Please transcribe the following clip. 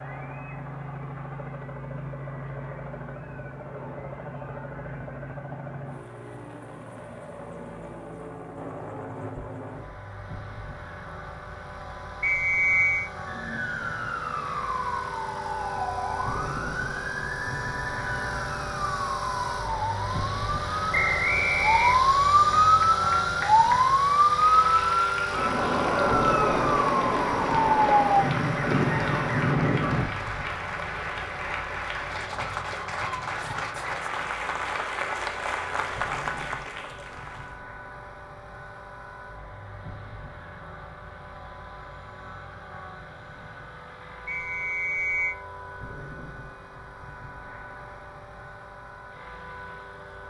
(no speech)